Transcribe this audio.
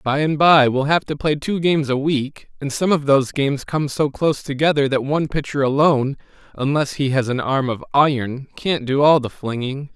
By and by, we'll have to play 2 games a week, and some of those games come so close together that one pitcher alone, unless he has an arm of iron, can't do all the flinging.